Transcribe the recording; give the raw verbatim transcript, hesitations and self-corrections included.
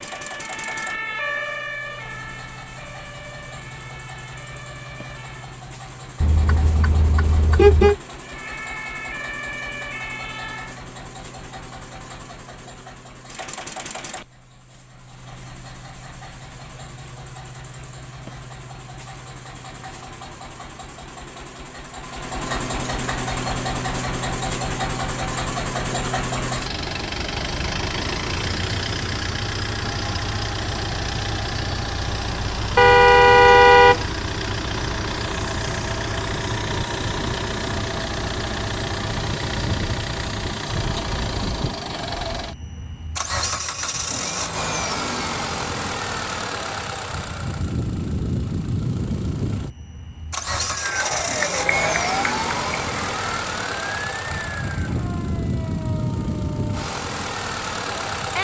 (no speech)